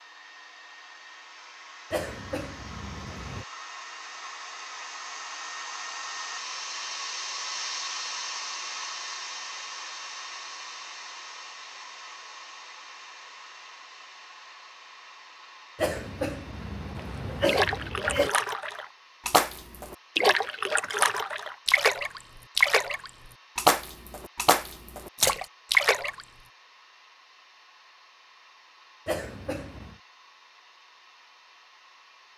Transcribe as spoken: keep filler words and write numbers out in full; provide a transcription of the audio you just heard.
(no speech)